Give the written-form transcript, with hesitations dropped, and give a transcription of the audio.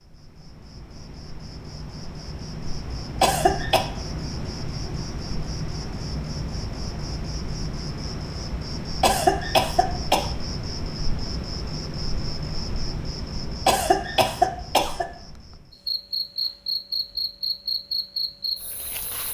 (no speech)